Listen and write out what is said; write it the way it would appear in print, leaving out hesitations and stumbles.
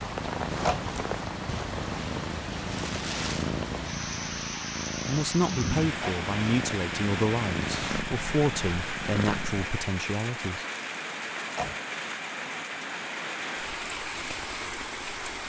must not be paid for by mutilating other lives or thwarting their natural potentialities.